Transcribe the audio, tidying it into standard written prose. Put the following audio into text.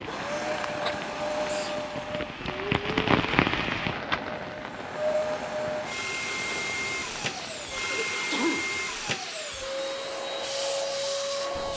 (no speech)